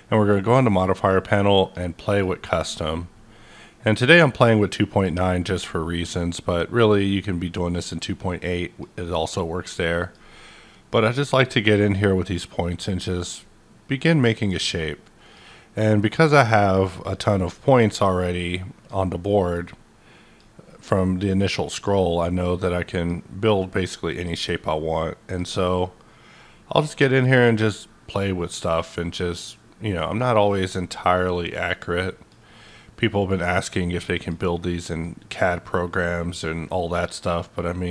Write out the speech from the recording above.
And we're going to go into Modifier Panel and play with Custom. And today I'm playing with 2.9 just for reasons, but really you can be doing this in 2.8. It also works there. But I just like to get in here with these points and just begin making a shape. And because I have a ton of points already on the board from the initial scroll, I know that I can build basically any shape I want. And so I'll just get in here and just play with stuff and just, you know, I'm not always entirely accurate. People have been asking if they can build these in CAD programs and all that stuff, but I mean,